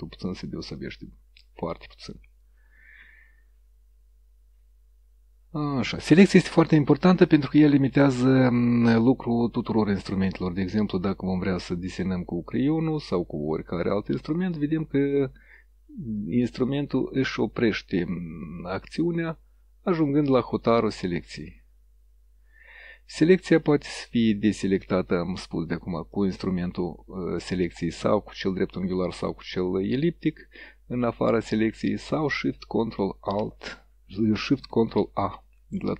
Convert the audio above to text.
Tu puțin se deosebește foarte puțin. Așa. Selecția este foarte importantă pentru că ea limitează lucrul tuturor instrumentelor. De exemplu, dacă vom vrea să desenăm cu creionul sau cu oricare alt instrument, vedem că instrumentul își oprește acțiunea ajungând la hotarul selecției. Selecția poate să fie deselectată, am spus de acum, cu instrumentul selecției sau cu cel dreptunghiular sau cu cel eliptic în afara selecției sau Shift-Ctrl-A de la